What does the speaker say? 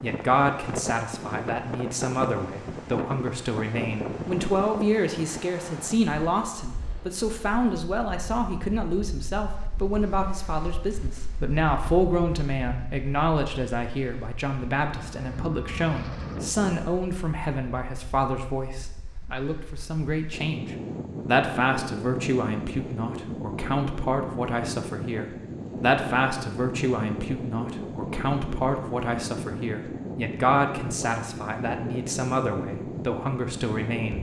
Yet God can satisfy that need some other way, though hunger still remain. When 12 years he scarce had seen, I lost him. But so found as well I saw he could not lose himself, but went about his father's business. But now, full grown to man, acknowledged as I hear by John the Baptist and in public shown, son owned from heaven by his father's voice, I looked for some great change. That fast to virtue I impute not, or count part of what I suffer here. That fast to virtue I impute not, or count part of what I suffer here. Yet God can satisfy that need some other way, though hunger still remain.